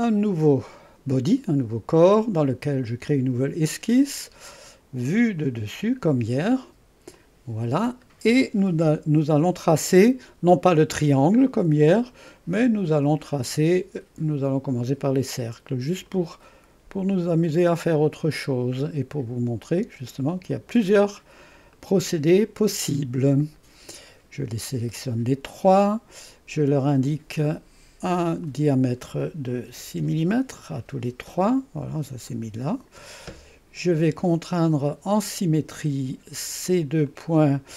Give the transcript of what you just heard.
un nouveau body, un nouveau corps dans lequel je crée une nouvelle esquisse, vue de dessus comme hier. Voilà. Et nous allons tracer, non pas le triangle comme hier, mais nous allons commencer par les cercles, juste pour nous amuser à faire autre chose et pour vous montrer justement qu'il y a plusieurs procédés possibles. Je les sélectionne les 3, je leur indique un diamètre de 6 mm à tous les 3, voilà, ça s'est mis là. Je vais contraindre en symétrie ces 2 points